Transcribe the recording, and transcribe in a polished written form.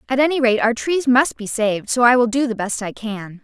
At any rate, our trees must be saved, so I will do the best I can.